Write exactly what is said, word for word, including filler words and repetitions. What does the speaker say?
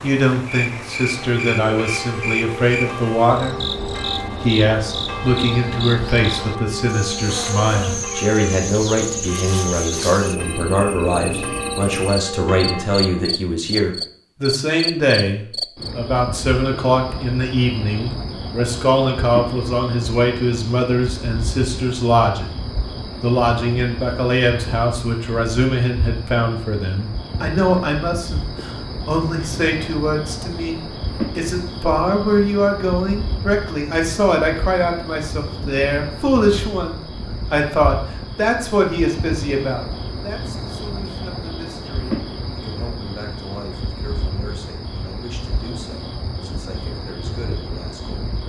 "You don't think, sister, that I was simply afraid of the water?" he asked, looking into her face with a sinister smile. Jerry had no right to be hanging around his garden when Bernard arrived, much less to write and tell you that he was here. The same day, about seven o'clock in the evening, Raskolnikov was on his way to his mother's and sister's lodging, the lodging in Bakaliev's house which Razumihin had found for them. "I know I mustn't. Only say two words to me. Is it far where you are going?" "Directly I saw it, I cried out to myself, 'There, foolish one!' I thought, that's what he is busy about. That's the solution of the mystery." "You can help him back to life with careful nursing, and I wish to do so, since I think there is good in the rascal."